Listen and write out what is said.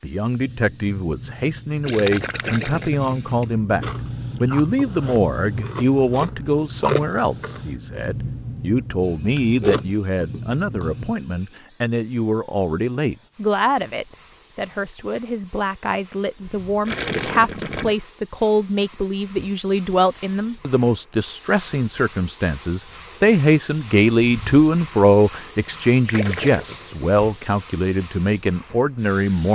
The young detective was hastening away when Papillon called him back. "When you leave the Morgue you will want to go somewhere else," he said. "You told me that you had another appointment, and that you were already late." "Glad of it," said Hurstwood, his black eyes lit with a warmth which half displaced the cold make-believe that usually dwelt in them. The most distressing circumstances, they hastened gaily to and fro, exchanging jests well calculated to make an ordinary morning